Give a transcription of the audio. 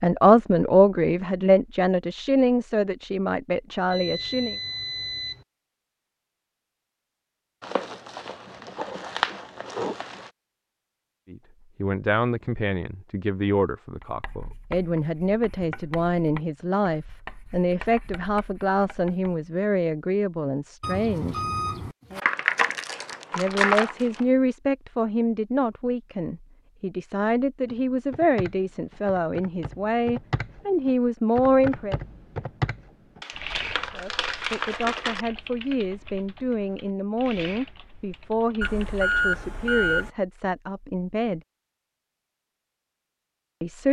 And Osmond Orgreave had lent Janet a shilling so that she might bet Charlie a shilling. He went down the companion to give the order for the cockboat. Edwin had never tasted wine in his life, and the effect of half a glass on him was very agreeable and strange. Nevertheless, his new respect for him did not weaken. He decided that he was a very decent fellow in his way, and he was more impressed that the doctor had for years been doing in the morning before his intellectual superiors had sat up in bed.